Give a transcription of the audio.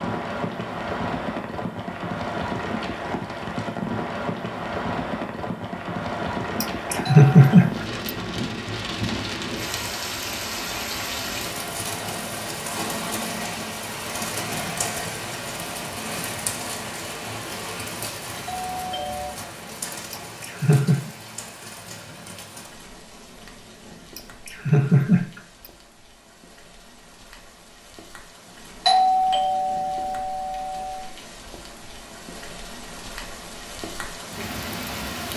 (no speech)